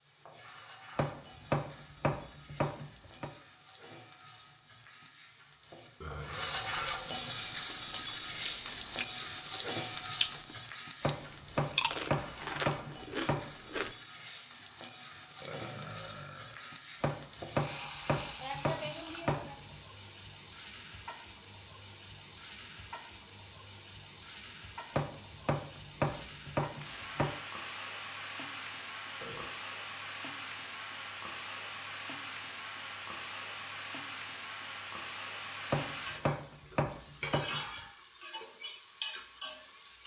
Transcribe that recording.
(no speech)